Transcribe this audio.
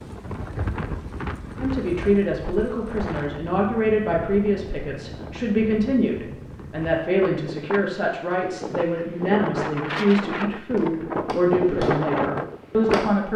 To be treated as political prisoners inaugurated by previous pickets should be continued, and that failing to secure such rights, they would unanimously refuse to eat food or do prison labor. Imposed upon a